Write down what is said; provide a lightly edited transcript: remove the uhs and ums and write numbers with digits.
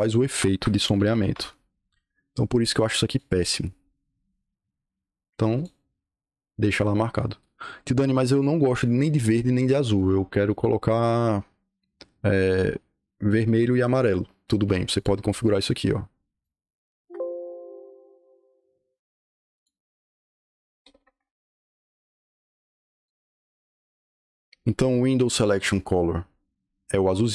faz o efeito de sombreamento. Então, por isso que eu acho isso aqui péssimo. Então, deixa lá marcado. Tidani, mas eu não gosto nem de verde nem de azul. Eu quero colocar vermelho e amarelo. Tudo bem, você pode configurar isso aqui, ó. Então, o Window Selection Color é o azulzinho.